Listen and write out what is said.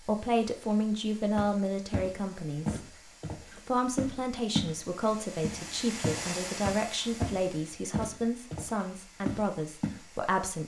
or played at forming juvenile military companies. Farms and plantations were cultivated chiefly under the direction of ladies whose husbands, sons, and brothers were absent